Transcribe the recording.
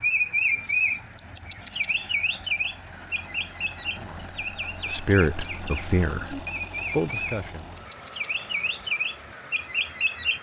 The spirit of fear. Full discussion.